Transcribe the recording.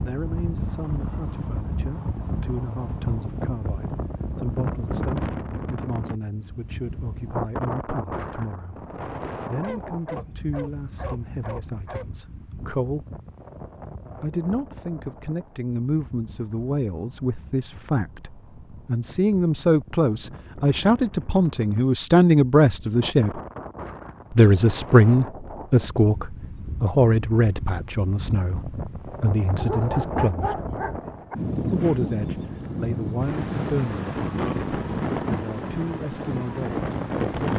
There remains some hut furniture, 2.5 tons of carbide, some bottled stuff, and some odds and ends which should occupy only part of tomorrow. Then we come to the two last and heaviest items: coal. I did not think of connecting the movements of the whales with this fact, and seeing them so close, I shouted to Ponting, who was standing abreast of the ship. There is a spring, a squawk, a horrid red patch on the snow, and the incident is closed. At the water's edge lay the wild stern of the ship, and our two Eskimo dogs.